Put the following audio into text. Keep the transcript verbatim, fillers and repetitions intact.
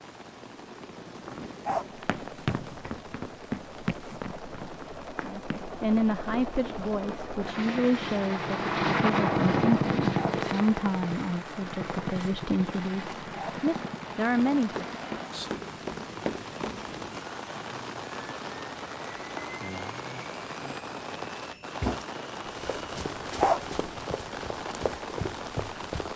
And in a high-pitched voice, which usually shows that the speakers have been thinking for some time on the subject that they wish to introduce. Yes, there are many subjects.